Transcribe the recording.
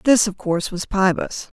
This, of course, was Pybus.